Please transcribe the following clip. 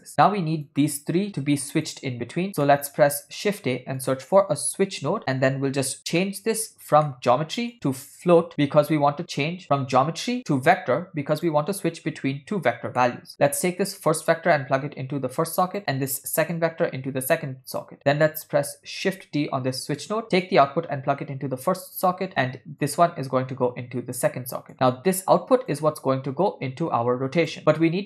Now we need these three to be switched in between. So let's press Shift A and search for a switch node, and then we'll just change this from geometry to float because we want to change from geometry to vector because we want to switch between two vector values. Let's take this first vector and plug it into the first socket and this second vector into the second socket. Then let's press Shift D on this switch node, take the output and plug it into the first socket, and this one is going to go into the second socket. Now this output is what's going to go into our rotation, but we need